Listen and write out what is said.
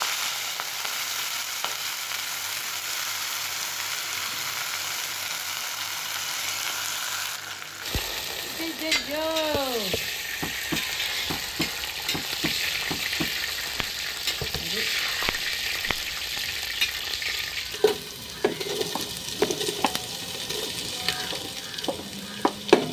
(no speech)